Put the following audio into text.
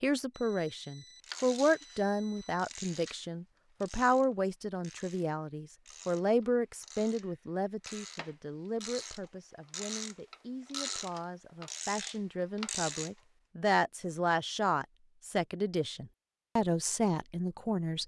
Here's a peroration. For work done without conviction, for power wasted on trivialities, for labor expended with levity for the deliberate purpose of winning the easy applause of a fashion-driven public. That's his last shot, 2nd edition. Shadows sat in the corners